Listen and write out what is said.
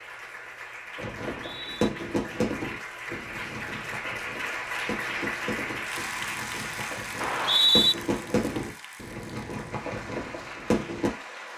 (no speech)